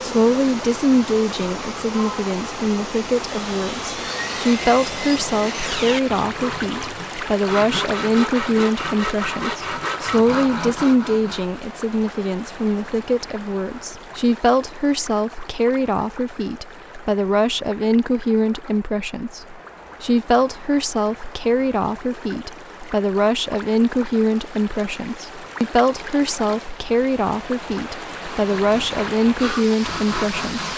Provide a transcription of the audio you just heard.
slowly disengaging its significance from the thicket of words. She felt herself carried off her feet by the rush of incoherent impressions. Slowly disengaging its significance from the thicket of words. She felt herself carried off her feet by the rush of incoherent impressions. She felt herself carried off her feet by the rush of incoherent impressions. She felt herself carried off her feet by the rush of incoherent impressions.